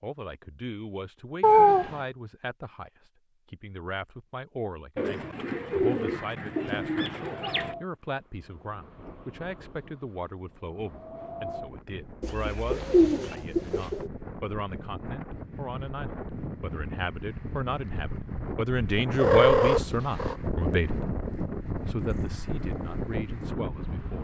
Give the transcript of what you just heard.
All that I could do was to wait till the tide was at the highest, keeping the raft with my oar like an anchor, to hold the side of it fast to the shore, near a flat piece of ground, which I expected the water would flow over, and so it did. Where I was, I yet knew not, whether on the continent or on an island, whether inhabited or not inhabited, whether in danger of wild beasts or not, or abated, so that the sea did not rage and swell as before.